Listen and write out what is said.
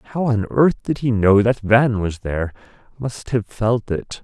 How on earth did he know that Van was there? Must have felt it.